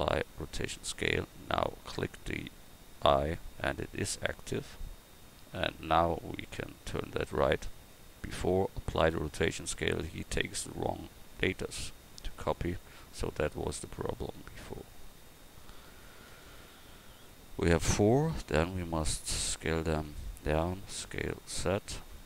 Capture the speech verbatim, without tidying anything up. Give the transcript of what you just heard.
apply rotation scale. Now click the eye and it is active, and now we can turn that right. Before apply the rotation scale, he takes the wrong data to copy, so that was the problem before. We have four, then we must scale them down, scale set,